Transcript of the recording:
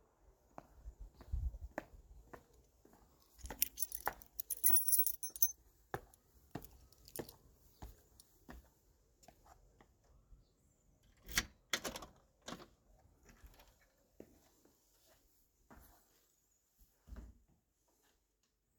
(no speech)